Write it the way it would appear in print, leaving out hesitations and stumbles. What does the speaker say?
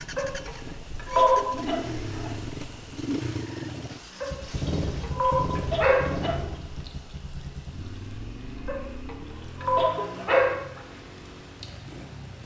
(no speech)